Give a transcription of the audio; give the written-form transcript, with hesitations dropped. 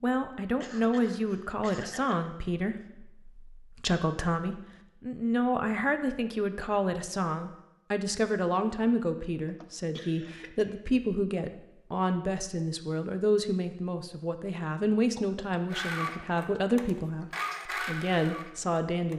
Well, I don't know as you would call it a song, Peter, chuckled Tommy. No, I hardly think you would call it a song. I discovered a long time ago, Peter, said he, that the people who get on best in this world are those who make the most of what they have and waste no time wishing they could have what other people have. Again, saw a dandy